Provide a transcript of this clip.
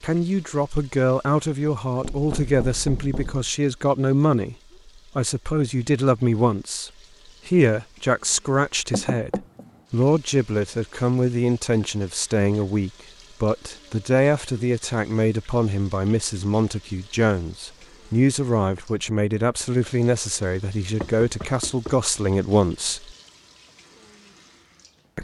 Can you drop a girl out of your heart altogether simply because she has got no money? I suppose you did love me once." Here Jack scratched his head. Lord Giblet had come with the intention of staying a week, but the day after the attack made upon him by Mrs. Montacute Jones, news arrived which made it absolutely necessary that he should go to Castle Gosling at once.